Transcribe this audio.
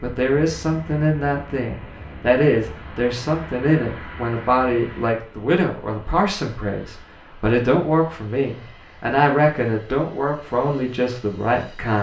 But there is something in that thing. That is, there's something in it when a body like the widow or the parson prays. But it don't work for me. And I reckon it don't work for only just the right kind.